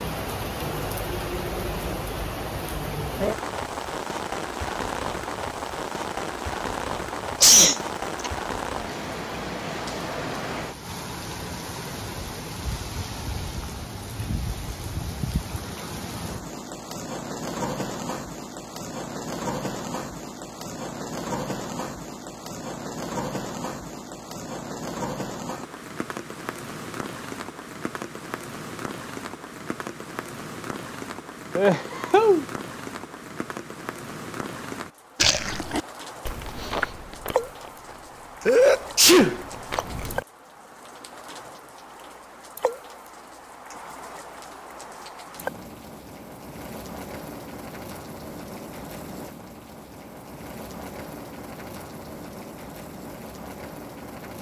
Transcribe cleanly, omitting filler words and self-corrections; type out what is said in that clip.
(no speech)